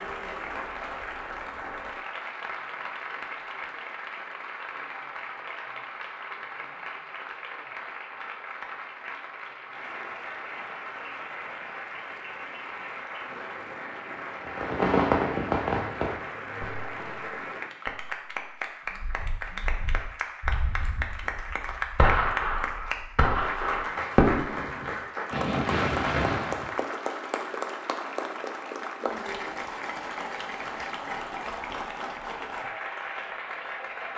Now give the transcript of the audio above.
(no speech)